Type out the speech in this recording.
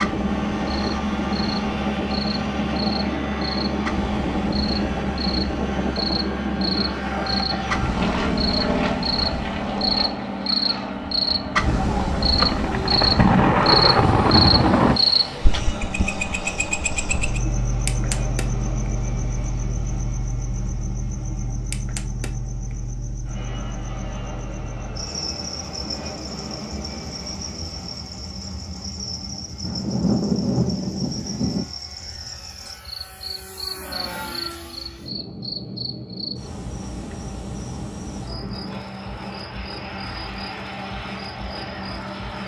(no speech)